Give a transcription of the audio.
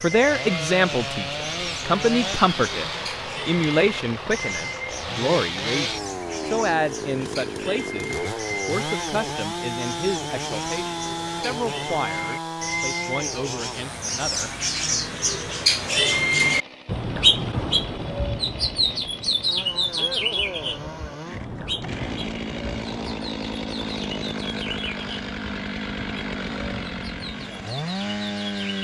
For their example teaching, company comforteth, emulation quickeneth, glory raiseth. So as in such places, force of custom is in his exaltation. Several choirs, place one over against another.